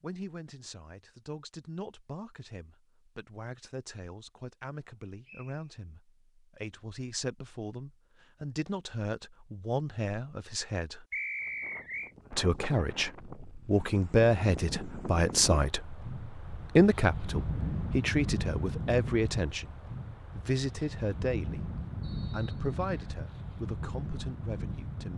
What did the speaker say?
When he went inside, the dogs did not bark at him, but wagged their tails quite amicably around him, ate what he set before them, and did not hurt one hair of his head. To a carriage, walking bareheaded by its side. In the capital, he treated her with every attention, visited her daily, and provided her with a competent revenue to